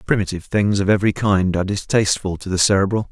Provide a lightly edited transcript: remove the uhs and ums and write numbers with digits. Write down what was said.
Primitive things of every kind are distasteful to the cerebral.